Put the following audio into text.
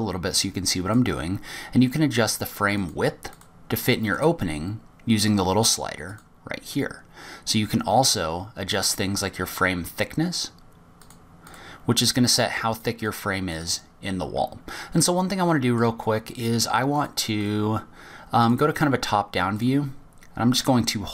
a little bit so you can see what I'm doing, and you can adjust the frame width to fit in your opening using the little slider right here. So you can also adjust things like your frame thickness, which is going to set how thick your frame is in the wall. And so one thing I want to do real quick is I want to go to kind of a top-down view, and I'm just going to